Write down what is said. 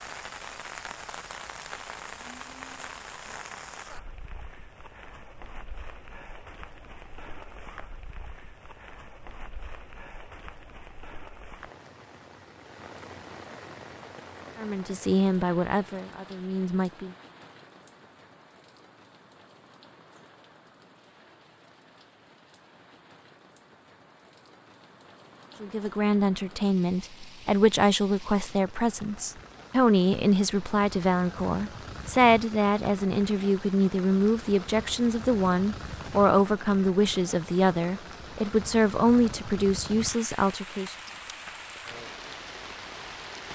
Determined to see him by whatever other means might be. I shall give a grand entertainment, at which I shall request their presence." Tony, in his reply to Valancourt, said that as an interview could neither remove the objections of the one, or overcome the wishes of the other, it would serve only to produce useless altercations.